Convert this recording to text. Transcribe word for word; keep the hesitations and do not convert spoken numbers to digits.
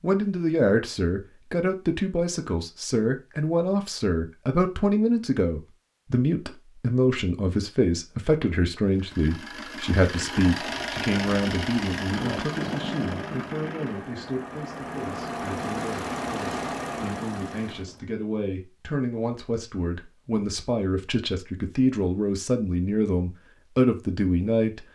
Went into the yard, sir, got out the two bicycles, sir, and went off, sir, about twenty minutes ago." The mute emotion of his face affected her strangely. She had to speak. She came round obediently and took his machine, and for a moment they stood face to face, being only anxious to get away, turning once westward, when the spire of Chichester Cathedral rose suddenly near them, out of the dewy night,